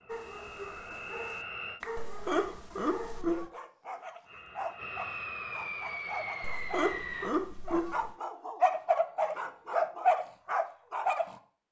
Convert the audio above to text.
(no speech)